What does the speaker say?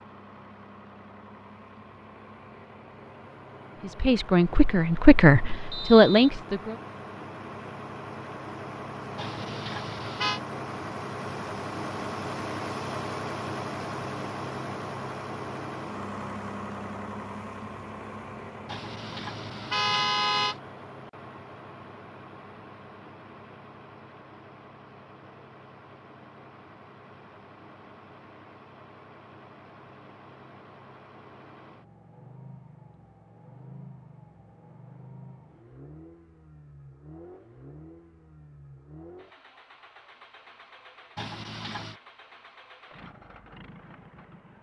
his pace growing quicker and quicker, till at length the